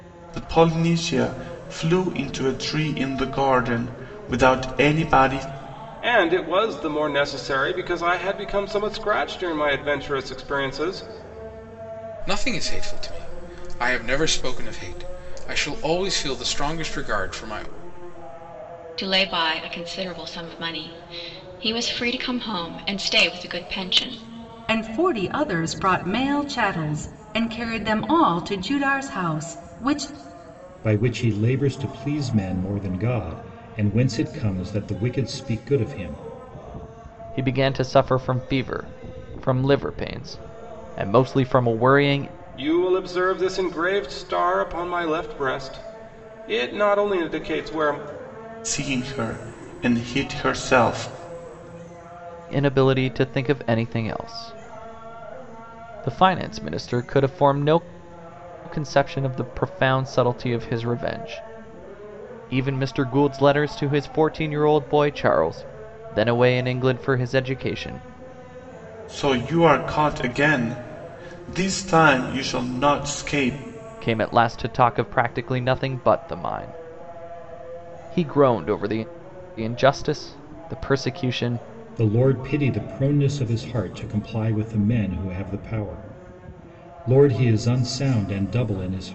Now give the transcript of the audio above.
that Polynesia flew into a tree in the garden without anybody. And it was the more necessary because I had become somewhat scratched during my adventurous experiences. Nothing is hateful to me. I have never spoken of hate. I shall always feel the strongest regard for my... To lay by a considerable sum of money. He was free to come home and stay with a good pension. And 40 others brought mail chattels, and carried them all to Judar's house, by which he labors to please men more than God, and whence it comes that the wicked speak good of him. He began to suffer from fever, from liver pains, and mostly from a worrying... You will observe this engraved star upon my left breast. It not only indicates where... Seeing her, and hid herself. Inability to think of anything else. The finance minister could have formed no conception of the profound subtlety of his revenge. Even Mr. Gould's letters to his 14-year-old boy Charles, then away in England for his education. So you are caught again. This time you shall not escape. Came at last to talk of practically nothing but the mine. He groaned over the injustice, the persecution. The Lord pity the proneness of his heart to comply with the men who have the power. Lord, he is unsound and double in his